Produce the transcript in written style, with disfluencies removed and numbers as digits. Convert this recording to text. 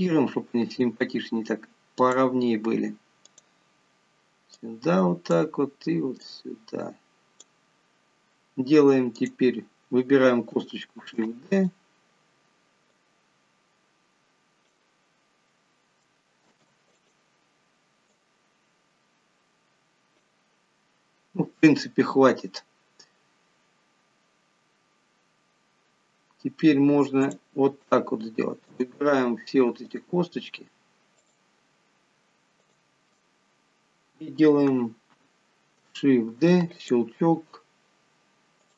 Тиром, чтобы они симпатичнее, так поровнее были. Сюда вот так вот и вот сюда. Делаем теперь, выбираем косточку Shift D. Ну, в принципе, хватит. Теперь можно вот так вот сделать. Выбираем все вот эти косточки. И делаем Shift D, щелчок.